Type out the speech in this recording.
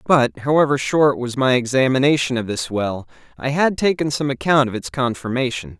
But, however short was my examination of this well, I had taken some account of its conformation.